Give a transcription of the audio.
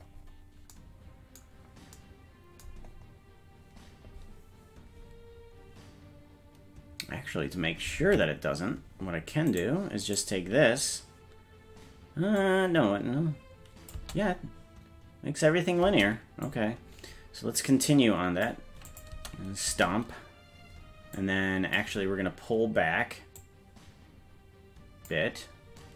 Actually, to make sure that it doesn't, what I can do is just take this. No. Yeah, makes everything linear. Okay, so let's continue on that. And stomp. And then, actually, we're going to pull back a bit.